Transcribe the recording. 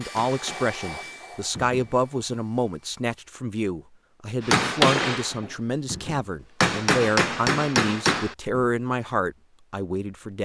all expression. The sky above was in a moment snatched from view. I had been flung into some tremendous cavern, and there, on my knees, with terror in my heart, I waited for death.